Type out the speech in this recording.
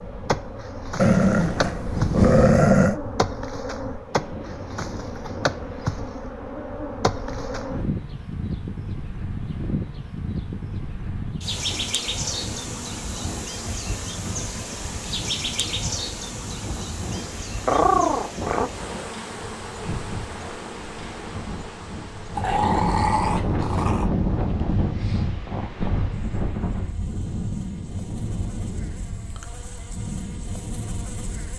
(no speech)